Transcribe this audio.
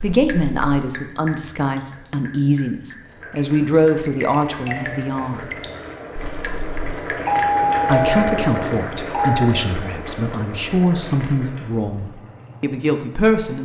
The gateman eyed us with undisguised uneasiness as we drove through the archway into the yard. I can't account for it. Intuition, perhaps, but I'm sure something's wrong. You're the guilty person.